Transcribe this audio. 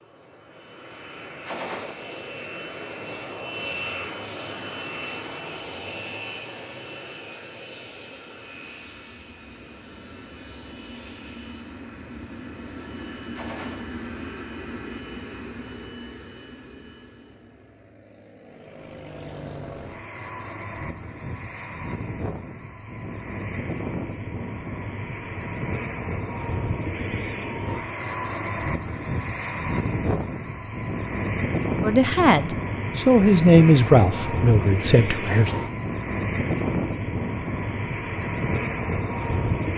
Ahead. So his name is Ralph, Mildred said to Rarity.